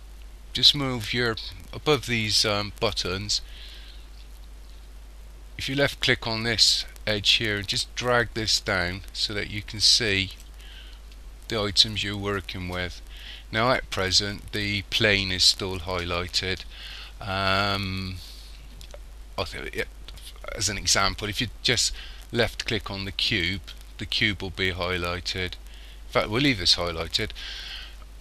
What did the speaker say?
just move your above these buttons. If you left click on this edge here and just drag this down so that you can see the items you're working with. Now at present the plane is still highlighted. As an example, if you just left click on the cube will be highlighted. In fact, we'll leave this highlighted.